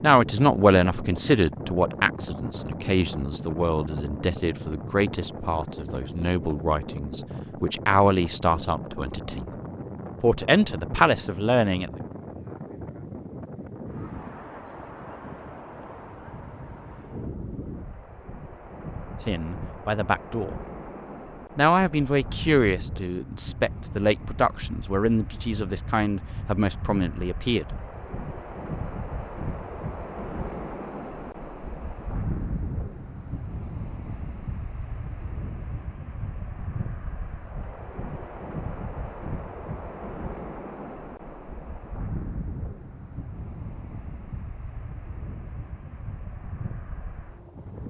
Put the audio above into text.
Now it is not well enough considered to what accidents and occasions the world is indebted for the greatest part of those noble writings which hourly start up to entertain them. For to enter the palace of learning at the in by the back door. Now I have been very curious to inspect the late productions wherein the beauties of this kind have most prominently appeared.